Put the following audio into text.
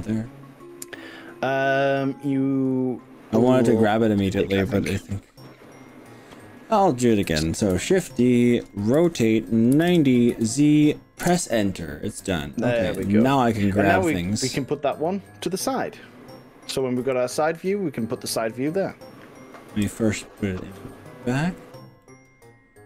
there? I wanted to grab it immediately, but I think I'll do it again. So Shift D, rotate 90 Z, press enter. It's done. There we go. Now I can grab things. We can put that one to the side. So when we've got our side view, we can put the side view there. Let me first put it in back.